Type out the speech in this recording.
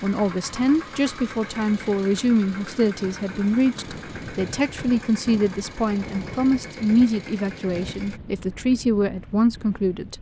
On August 10, just before time for resuming hostilities had been reached, they tactfully conceded this point and promised immediate evacuation if the treaty were at once concluded.